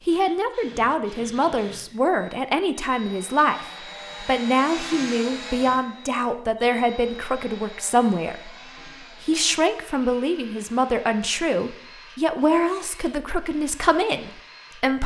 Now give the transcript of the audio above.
He had never doubted his mother's word at any time in his life, but now he knew beyond doubt that there had been crooked work somewhere. He shrank from believing his mother untrue, yet where else could the crookedness come in?